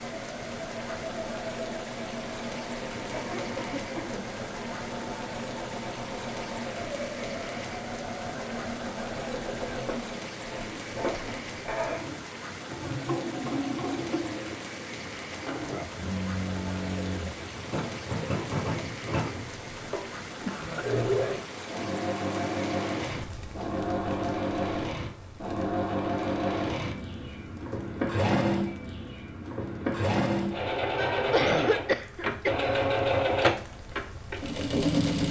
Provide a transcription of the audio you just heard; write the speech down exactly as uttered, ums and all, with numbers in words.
(no speech)